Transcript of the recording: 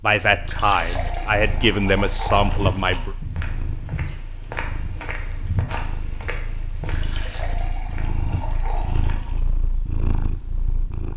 By that time, I had given them a sample of my